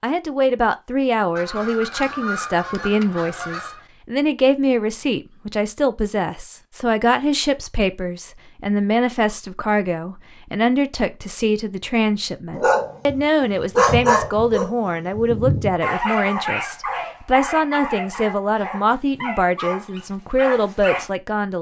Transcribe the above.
I had to wait about 3 hours while he was checking the stuff with the invoices, and then he gave me a receipt, which I still possess. So I got his ship's papers and the manifest of cargo, and undertook to see to the transshipment. If I had known it was the famous Golden Horn, I would have looked at it with more interest, but I saw nothing save a lot of moth-eaten barges and some queer little boats like gondolas.